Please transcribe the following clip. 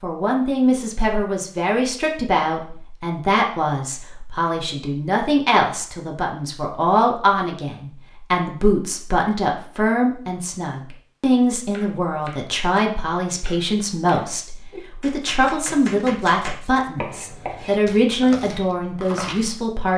For one thing Mrs. Pepper was very strict about, and that was Polly should do nothing else till the buttons were all on again and the boots buttoned up firm and snug. Things in the world that tried Polly's patience most were the troublesome little black buttons that originally adorned those useful parts